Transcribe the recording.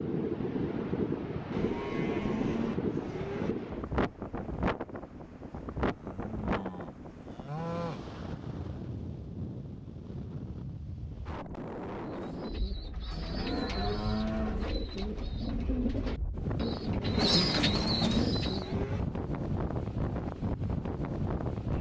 (no speech)